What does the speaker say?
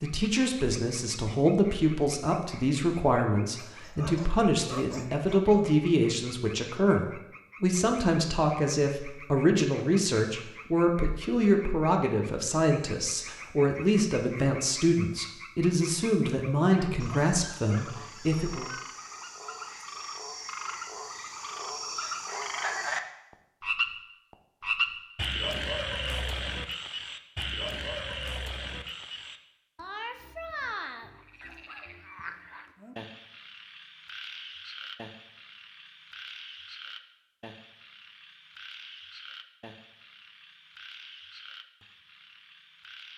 The teacher's business is to hold the pupils up to these requirements and to punish the inevitable deviations which occur. We sometimes talk as if original research were a peculiar prerogative of scientists, or at least of advanced students. It is assumed that mind can grasp them if it...